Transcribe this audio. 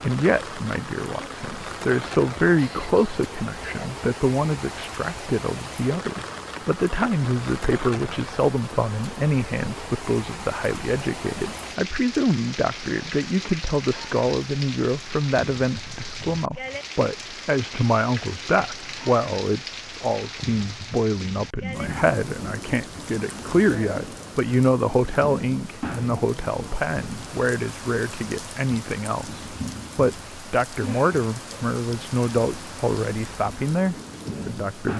And yet, my dear Watson, there is so very close a connection that the one is extracted out of the other. But the Times is a paper which is seldom found in any hands but those of the highly educated. I presume, Doctor, that you could tell the skull of the Negro from that event Esquimalt. But as to my uncle's death, well, it all seems boiling up in my head and I can't get it clear yet. But you know the hotel ink and the hotel pen, where it is rare to get anything else. But Dr. Mortimer was no doubt already stopping there? The Dr.